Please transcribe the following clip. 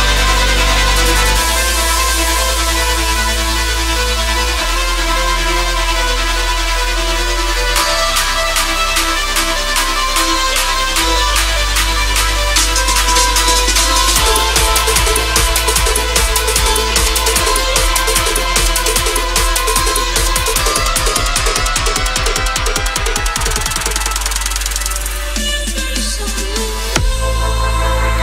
(no speech)